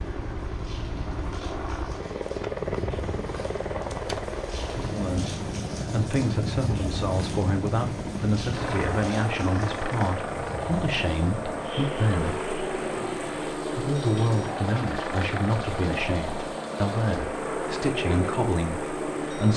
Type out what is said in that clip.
And things had settled themselves for him without the necessity of any action on his part. Not ashamed, not then. If all the world had known it, I should not have been ashamed. Now there, stitching and cobbling, and